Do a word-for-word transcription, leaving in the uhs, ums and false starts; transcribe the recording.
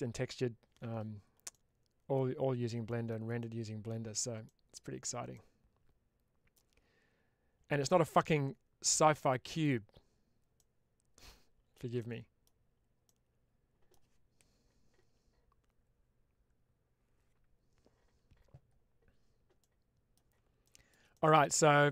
and textured, um, all, all using Blender and rendered using Blender, so it's pretty exciting. And it's not a fucking sci-fi cube. Forgive me. All right, so